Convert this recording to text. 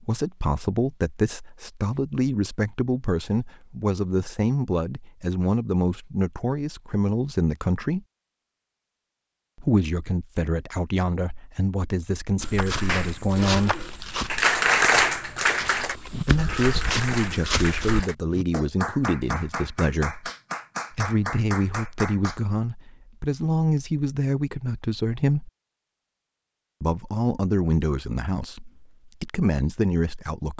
Was it possible that this stolidly respectable person was of the same blood as one of the most notorious criminals in the country? "Who is your confederate out yonder, and what is this conspiracy that is going on?" The naturalist's inward gesture showed that the lady was included in his displeasure. "Every day we hoped that he was gone, but as long as he was there we could not desert him." Above all other windows in the house, it commands the nearest outlook